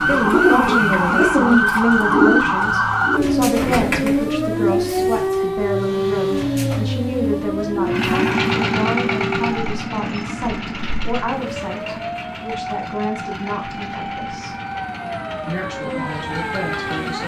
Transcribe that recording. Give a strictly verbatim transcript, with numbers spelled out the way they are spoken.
They were watching them. This one mingled emotions. Saw the glance with which the girl's sweat had bared on the road, and she knew that there was not a moment that Darling had pondered the spot in sight or out of sight, which that glance did not encompass. Nurture will manage your friends for